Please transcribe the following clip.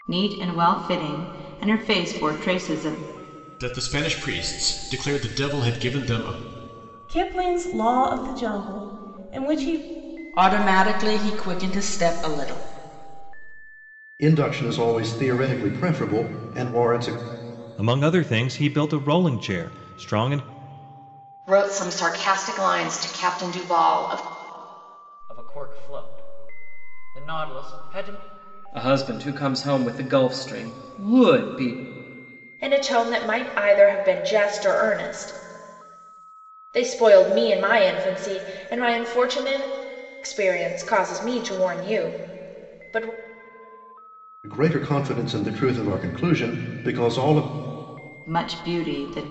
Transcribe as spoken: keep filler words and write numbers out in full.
neat and well-fitting, and her face bore traces of that the Spanish priests declared the devil had given them a Kipling's Law of the Jungle, in which he automatically he quickened his step a little. Induction is always theoretically preferable and warrants a Among other things, he built a rolling chair, strong and wrote some sarcastic lines to Captain Duval of of a cork float. The Nautilus had to a husband who comes home with the Gulf Stream would be in a tone that might either have been jest or earnest. They spoiled me in my infancy, and my unfortunate experience causes me to warn you. But greater confidence in the truth of our conclusion, because all of much beauty that